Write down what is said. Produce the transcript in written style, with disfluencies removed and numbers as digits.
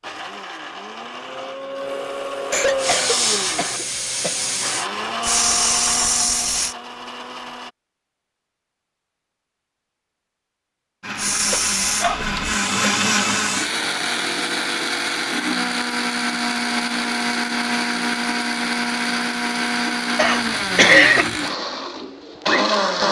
(no speech)